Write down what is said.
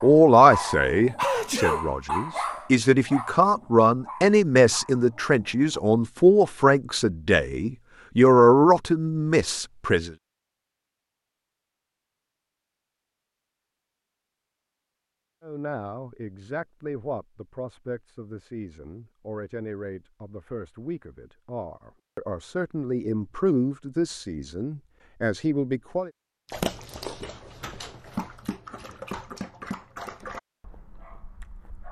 "All I say," said Rogers, "is that if you can't run any mess in the trenches on 4 francs a day, you're a rotten mess, President." Know now exactly what the prospects of the season, or at any rate of the first week of it, are certainly improved this season, as he will be qualified.